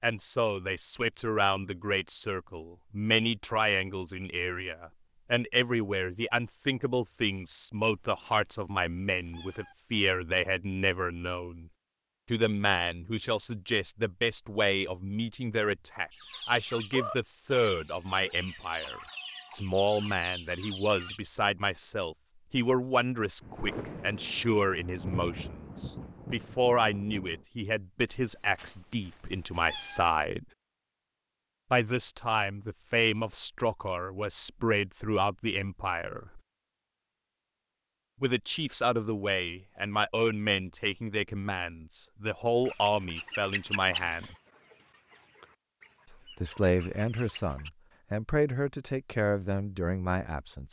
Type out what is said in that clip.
And so they swept around the great circle, many triangles in area, and everywhere the unthinkable thing smote the hearts of my men with a fear they had never known. To the man who shall suggest the best way of meeting their attack, I shall give the third of my empire. Small man that he was beside myself, he were wondrous quick and sure in his motions. Before I knew it, he had bit his axe deep into my side. By this time, the fame of Strokar was spread throughout the empire. With the chiefs out of the way, and my own men taking their commands, the whole army fell into my hand. The slave and her son, and prayed her to take care of them during my absence.